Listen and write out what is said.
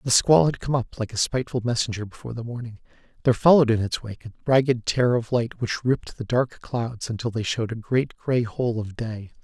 The squall had come up like a spiteful messenger before the morning. There followed in its wake a ragged tear of light which ripped the dark clouds until they showed a great gray hole of day.